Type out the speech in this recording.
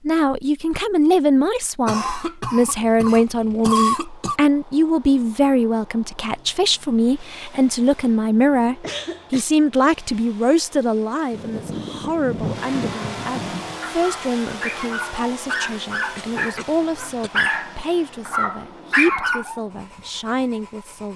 Now you can come and live in my swamp, Miss Heron went on warmly, and you will be very welcome to catch fish for me and to look in my mirror. He seemed like to be roasted alive in this horrible underground oven. First room of the king's palace of treasure, and it was all of silver, paved with silver, heaped with silver, shining with silver.